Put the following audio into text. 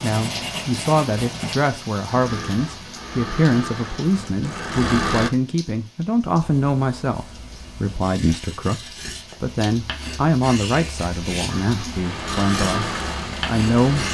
Now, you saw that if the dress were a harlequin's, the appearance of a policeman would be quite in keeping. I don't often know myself, replied Mr. Crook. But then, I am on the right side of the wall now, Steve Thornborough. I know